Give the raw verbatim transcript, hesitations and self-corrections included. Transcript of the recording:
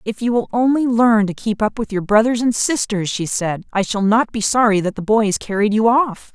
"If you will only learn to keep up with your brothers and sisters," she said, "I shall not be sorry that the boys carried you off."